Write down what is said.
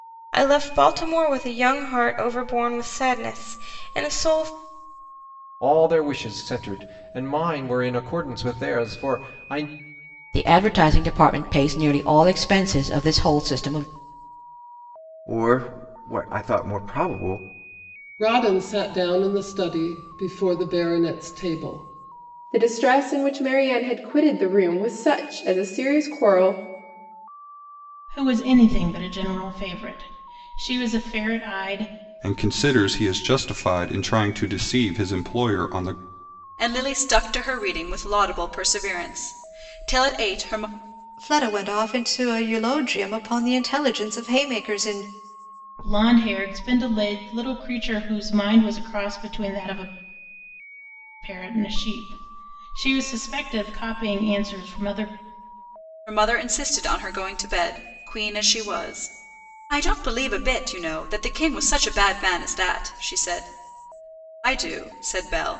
I left Baltimore with a young heart overborne with sadness, and a soul. All their wishes centered, and mine were in accordance with theirs, for I. The advertising department pays nearly all expenses of this whole system of. Or, what I thought more probable. Rawdon sat down in the study before the baronet's table. The distress in which Marianne had quitted the room was such as a serious quarrel. Who was anything but a general favorite. She was a ferret-eyed, and considers he is justified in trying to deceive his employer on the. And Lily stuck to her reading with laudable perseverance, till at 8 her. Fleda went off into a eulogium upon the intelligence of haymakers in. Blonde-haired, spindle-legged little creature whose mind was a cross between that of a parrot and a sheep. She was suspected of copying answers from other. Her mother insisted on her going to bed, queen as she was. I don't believe a bit, you know, that the king was such a bad man as that, she said. I do, said Belle,